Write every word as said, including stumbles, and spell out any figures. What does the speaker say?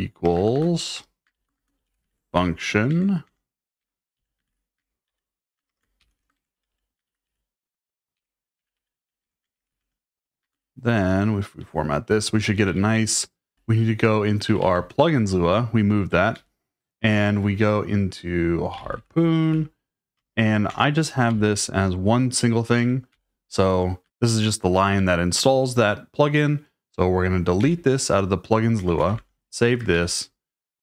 equals function then if we format this, we should get it nice. We need to go into our plugins Lua. We move that and we go into Harpoon, and I just have this as one single thing. So this is just the line that installs that plugin. So we're going to delete this out of the plugins Lua, save this,